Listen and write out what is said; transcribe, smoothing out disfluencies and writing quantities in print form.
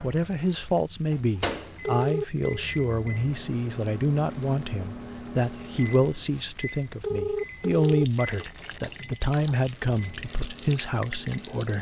Whatever his faults may be, I feel sure when he sees that I do not want him that he will cease to think of me." He only muttered that the time had come to put his house in order.